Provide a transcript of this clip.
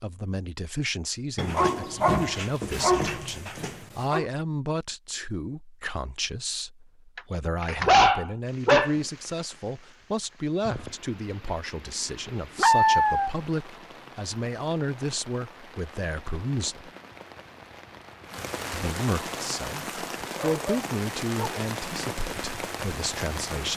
of the many deficiencies in my execution of this intention, I am but too conscious. Whether I have been in any degree successful must be left to the impartial decision of such of the public as may honor this work with their perusal. The work itself forbid me to anticipate for this translation